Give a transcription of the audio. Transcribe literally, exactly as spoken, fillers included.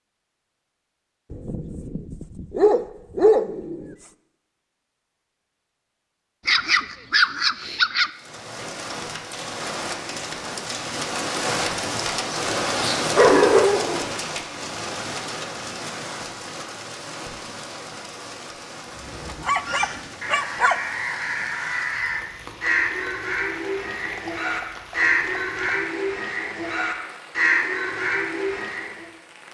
(no speech)